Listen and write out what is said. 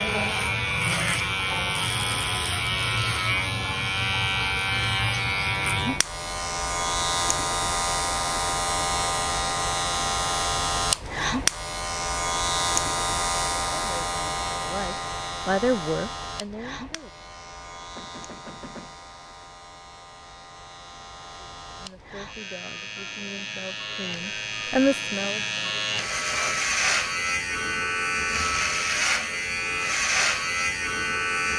By their work and their intelligence. And the filthy dogs licking themselves clean, and the smell of